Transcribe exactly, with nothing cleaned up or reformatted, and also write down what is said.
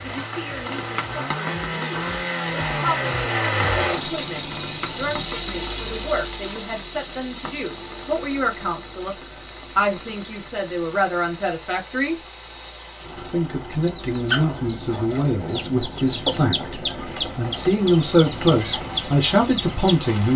Did you see your niece's suffering in the news? Probably as equipment, drug shipments for the work that you had set them to do. What were your accounts, Phillips? I think you said they were rather unsatisfactory. Think of connecting the movements of whales with this fact, and seeing them so close, I shouted to Ponting, who